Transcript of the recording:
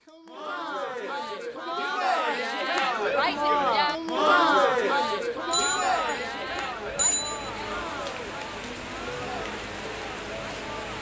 Come on. Write it down.